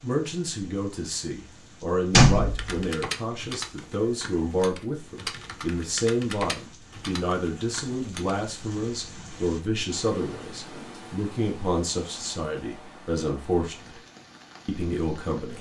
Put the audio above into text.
Merchants who go to sea are in the right when they are conscious that those who embark with them in the same body be neither dissolute blasphemers nor vicious otherwise, looking upon such society as unfortunate, keeping ill company.